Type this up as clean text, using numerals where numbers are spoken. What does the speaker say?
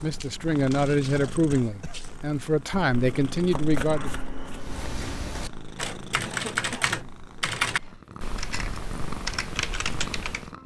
Mr. Stringer nodded his head approvingly, and for a time they continued to regard the...